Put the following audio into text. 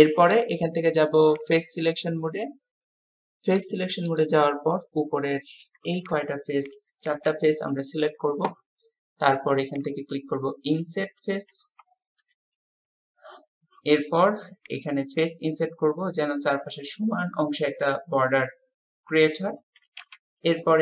এরপরে এখান থেকে যাব ফেস সিলেকশন মোডে। ফেস সিলেকশন মোডে যাওয়ার পর উপরের এই কয়টা ফেস, 4টা ফেস আমরা সিলেক্ট করব। তারপর এখান থেকে ক্লিক করব ইনসেট ফেস। এরপর এখানে ফেস ইনসেট করব যেন চারপাশে সমান অংশে একটা বর্ডার ক্রিয়েট হয়। এরপর